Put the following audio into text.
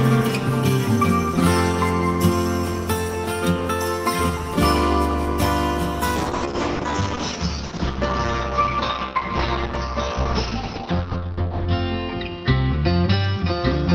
(no speech)